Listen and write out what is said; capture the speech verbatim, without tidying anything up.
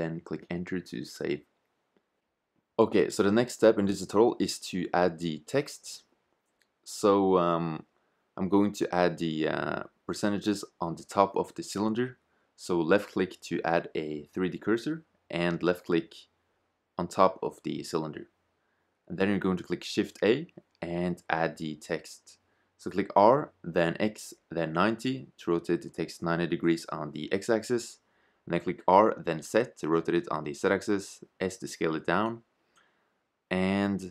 then click enter to save. Okay, so the next step in this tutorial is to add the text. So um, I'm going to add the uh, percentages on the top of the cylinder. So left click to add a three D cursor and left click on top of the cylinder. And then you're going to click Shift A and add the text. So click R, then X, then ninety to rotate the text ninety degrees on the X axis. And then click R, then Z to rotate it on the Z axis, S to scale it down. And